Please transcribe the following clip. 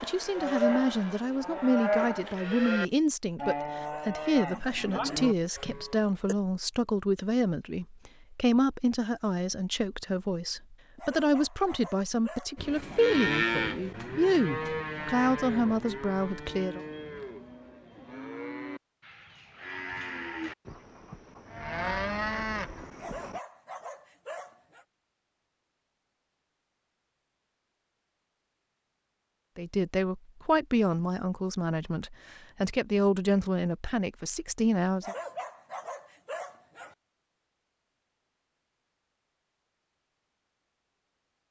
But you seem to have imagined that I was not merely guided by womanly instinct, but—" and here the passionate tears, kept down for long, struggled with vehemently, came up into her eyes and choked her voice, "but that I was prompted by some particular feeling for you. Clouds on her mother's brow had cleared off. They did. They were quite beyond my uncle's management, and kept the older gentleman in a panic for 16 hours.